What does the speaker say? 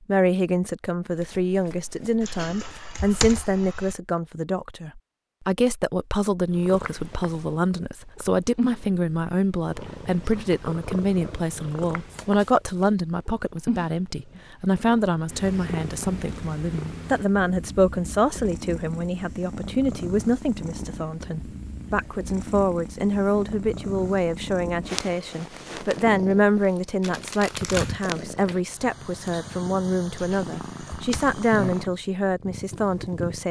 Mary Higgins had come for the 3 youngest at dinner time, and since then Nicholas had gone for the doctor. I guessed that what puzzled the New Yorkers would puzzle the Londoners, so I dipped my finger in my own blood and printed it on a convenient place on the wall. When I got to London, my pocket was about empty, and I found that I must turn my hand to something for my living. That the man had spoken saucily to him when he had the opportunity was nothing to Mr. Thornton. Backwards and forwards, in her old habitual way of showing agitation. But then, remembering that in that slightly built house every step was heard from one room to another, she sat down until she heard Mrs. Thornton go say